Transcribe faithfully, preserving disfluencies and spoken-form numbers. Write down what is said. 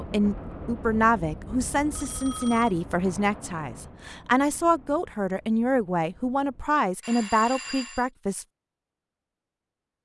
in Upernavik who sends to Cincinnati for his neckties, and I saw a goat herder in Uruguay who won a prize in a Battle Creek breakfast